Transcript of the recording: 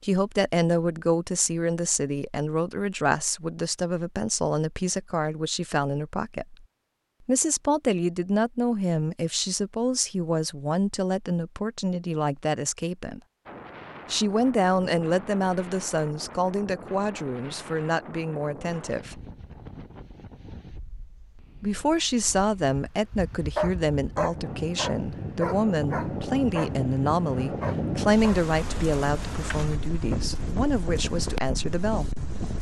He hoped that Edna would go to see her in the city and wrote her address with the stub of a pencil on a piece of card which she found in her pocket. Mrs. Pontellier did not know him if she supposed he was one to let an opportunity like that escape him. She went down and let them out of the sun, scolding the quadroons for not being more attentive. Before she saw them, Edna could hear them in altercation, the woman, plainly an anomaly, claiming the right to be allowed to perform her duties, one of which was to answer the bell.